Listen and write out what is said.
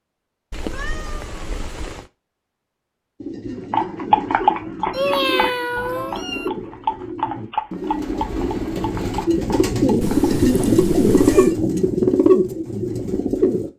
(no speech)